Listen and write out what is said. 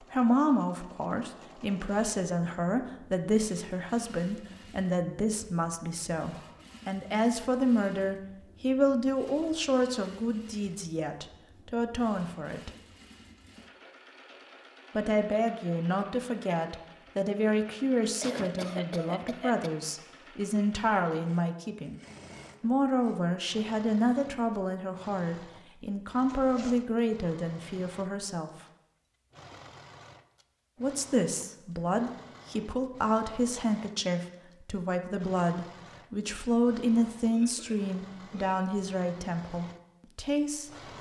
Her mama, of course, impresses on her that this is her husband and that this must be so. And as for the murder, he will do all sorts of good deeds yet to atone for it. But I beg you not to forget that a very curious secret of your beloved brothers is entirely in my keeping. Moreover, she had another trouble in her heart, incomparably greater than fear for herself. "What's this? Blood?" He pulled out his handkerchief to wipe the blood, which flowed in a thin stream down his right temple. "'Tis